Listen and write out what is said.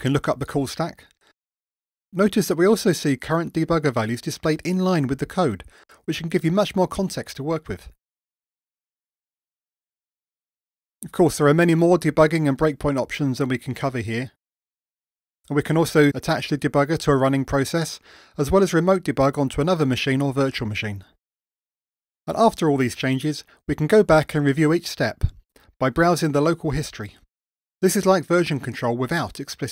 can look up the call stack. Notice that we also see current debugger values displayed in line with the code, which can give you much more context to work with. Of course, there are many more debugging and breakpoint options than we can cover here. And we can also attach the debugger to a running process, as well as remote debug onto another machine or virtual machine. And after all these changes, we can go back and review each step by browsing the local history. This is like version control without explicit